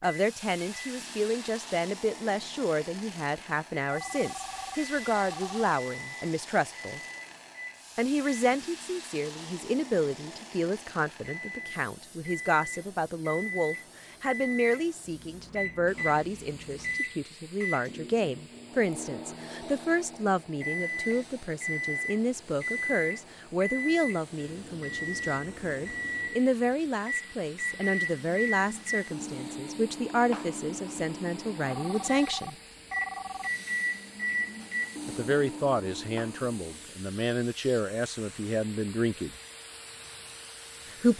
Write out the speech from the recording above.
of their tenant, he was feeling just then a bit less sure than he had half an hour since. His regard was lowering and mistrustful, and he resented sincerely his inability to feel as confident that the Count, with his gossip about the lone wolf, had been merely seeking to divert Roddy's interest to putatively larger game. For instance, the first love meeting of two of the personages in this book occurs where the real love meeting from which it is drawn occurred, in the very last place and under the very last circumstances which the artifices of sentimental writing would sanction. At the very thought, his hand trembled, and the man in the chair asked him if he hadn't been drinking. "Who